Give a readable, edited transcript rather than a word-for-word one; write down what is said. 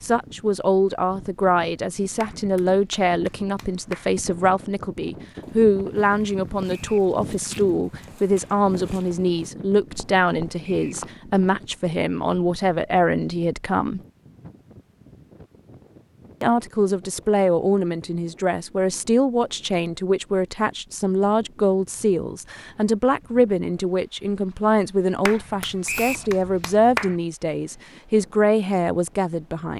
Such was old Arthur Gride as he sat in a low chair looking up into the face of Ralph Nickleby, who, lounging upon the tall office stool, with his arms upon his knees, looked down into his, a match for him on whatever errand he had come. Articles of display or ornament in his dress were a steel watch chain to which were attached some large gold seals, and a black ribbon into which, in compliance with an old fashion scarcely ever observed in these days, his grey hair was gathered behind.